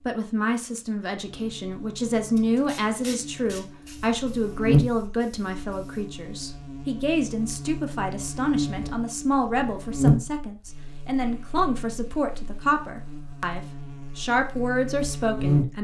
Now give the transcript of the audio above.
But with my system of education, which is as new as it is true, I shall do a great deal of good to my fellow creatures." He gazed in stupefied astonishment on the small rebel for some seconds, and then clung for support to the copper. 5. Sharp words are spoken, and